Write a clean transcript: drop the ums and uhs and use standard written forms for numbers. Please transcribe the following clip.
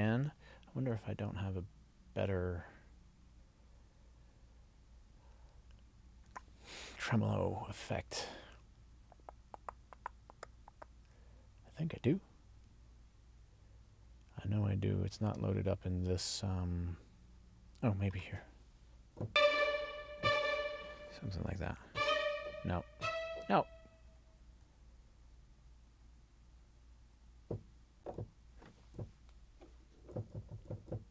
And I wonder if I don't have a better tremolo effect. I think I do. I know I do. It's not loaded up in this, oh, maybe here. Something like that. No. No.